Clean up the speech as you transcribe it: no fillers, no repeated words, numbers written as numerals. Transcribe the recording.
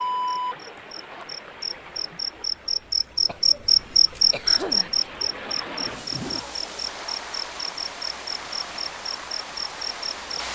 (no speech)